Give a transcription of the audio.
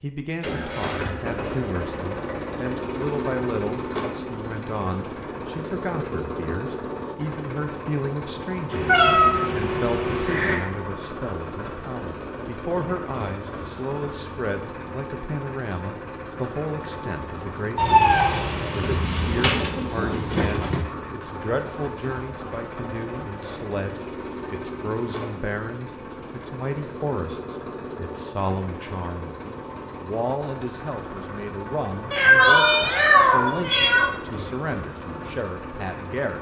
He began to talk half humorously, and little by little, as he went on, she forgot her fears, even her feeling of strangeness, and fell completely under the spell of his power. Before her eyes slowly spread, like a panorama, the whole extent of the great world, with its fierce, hardy men, its dreadful journeys by canoe and sledge, its frozen barrens, its mighty forests, its solemn charm. Wall and his helpers made a run on horseback for Lincoln to surrender to Sheriff Pat Garrett.